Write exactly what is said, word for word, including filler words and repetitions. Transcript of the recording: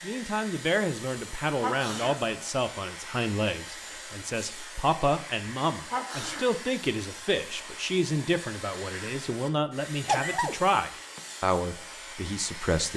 Meantime, the bear has learned to paddle around all by itself on its hind legs and says Papa and Mama. I still think it is a fish, but she is indifferent about what it is and will not let me have it to try. Hour, but he suppressed